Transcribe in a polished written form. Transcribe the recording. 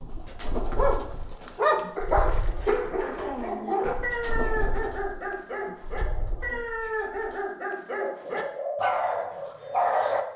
(no speech)